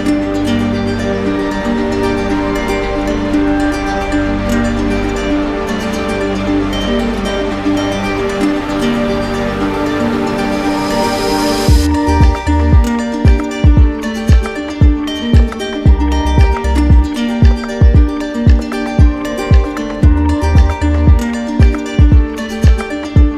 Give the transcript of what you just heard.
(no speech)